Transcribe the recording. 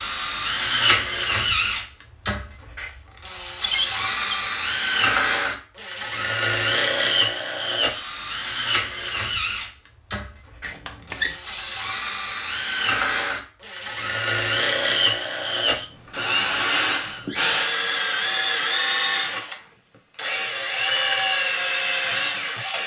(no speech)